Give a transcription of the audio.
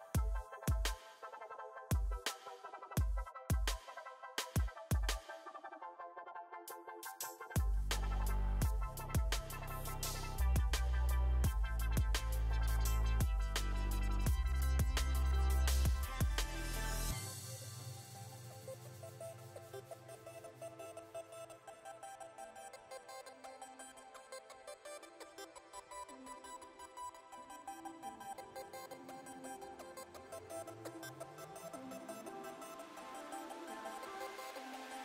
(no speech)